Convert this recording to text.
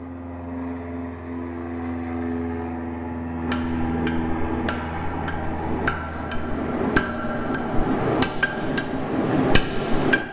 (no speech)